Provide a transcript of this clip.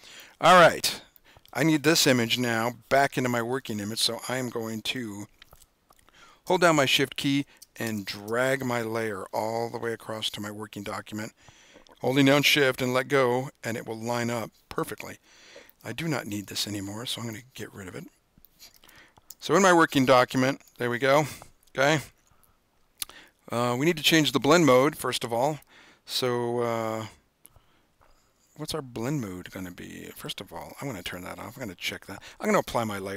All right, I need this image now back into my working image, so I am going to hold down my Shift key and drag my layer all the way across to my working document. Holding down Shift and let go, and it will line up perfectly. I do not need this anymore, so I'm going to get rid of it. So in my working document, there we go. Okay. We need to change the blend mode first of all. So what's our blend mode going to be? First of all, I'm going to turn that off. I'm going to check that. I'm going to apply my layer.